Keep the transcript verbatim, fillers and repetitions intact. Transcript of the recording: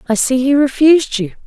I see he refused you.